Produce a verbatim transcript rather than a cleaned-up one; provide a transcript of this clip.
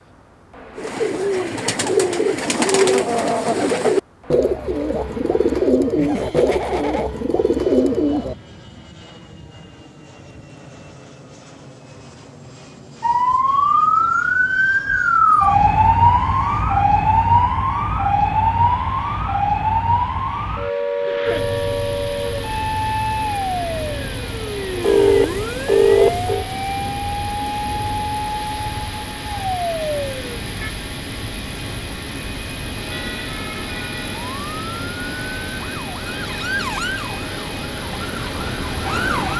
(no speech)